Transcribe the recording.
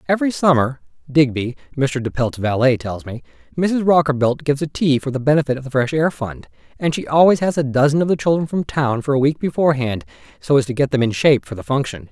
Every summer, Digby, Mr. DePelt's valet, tells me, Mrs. Rockerbilt gives a tea for the benefit of the Fresh Air Fund, and she always has a dozen of the children from town for a week beforehand so as to get them in shape for the function.